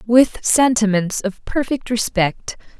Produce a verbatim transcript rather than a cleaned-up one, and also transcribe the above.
with sentiments of perfect respect,